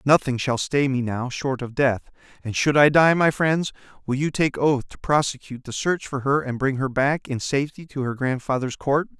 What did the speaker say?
Nothing shall stay me now short of death. And should I die, my friends, will you take oath to prosecute the search for her and bring her back in safety to her grandfather's court?